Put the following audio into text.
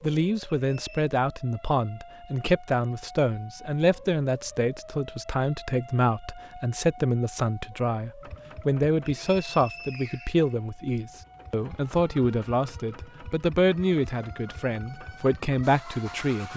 The leaves were then spread out in the pond and kept down with stones and left there in that state till it was time to take them out and set them in the sun to dry, when they would be so soft that we could peel them with ease. And thought he would have lost it, but the bird knew it had a good friend, for it came back to the tree